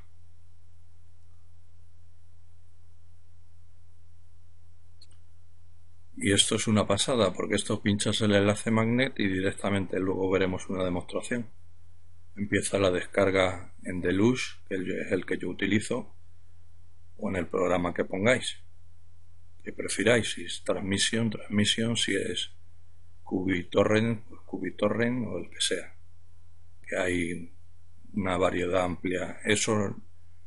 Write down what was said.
Y esto es una pasada, porque esto pinchas el enlace magnet y directamente luego veremos una demostración. Empieza la descarga en Deluxe, que es el que yo utilizo, o en el programa que pongáis, que prefiráis. Si es Transmission, si es QBTorrent, pues QBTorrent o el que sea, que hay una variedad amplia. Eso